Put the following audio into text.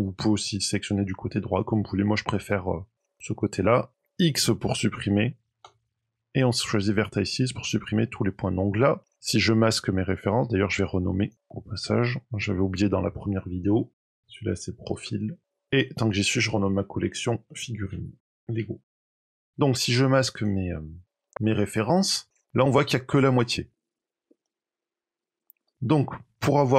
Vous pouvez aussi sélectionner du côté droit, comme vous voulez. Moi, je préfère ce côté-là. X pour supprimer. Et on choisit Vertices pour supprimer tous les points d'ongles là. Si je masque mes références, d'ailleurs, je vais renommer au passage. J'avais oublié dans la première vidéo. Celui-là, c'est profil. Et tant que j'y suis, je renomme ma collection figurines Lego. Donc, si je masque mes références, là, on voit qu'il n'y a que la moitié. Donc, pour avoir